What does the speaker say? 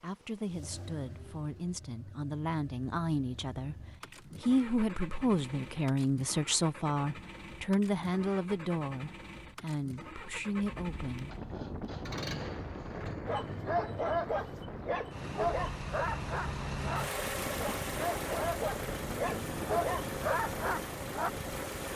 After they had stood for an instant on the landing eyeing each other, he who had proposed their carrying the search so far turned the handle of the door and, pushing it open,